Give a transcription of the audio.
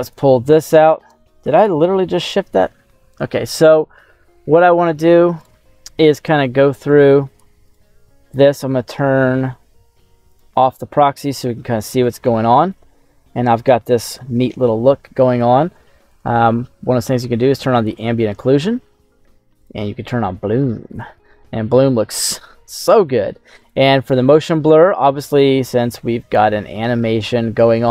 Let's pull this out. Did I literally just shift that? Okay, so what I want to do is kind of go through this. I'm going to turn off the proxy so we can kind of see what's going on. And I've got this neat little look going on. One of the things you can do is turn on the ambient occlusion. And you can turn on bloom. And bloom looks so good. And for the motion blur, obviously, since we've got an animation going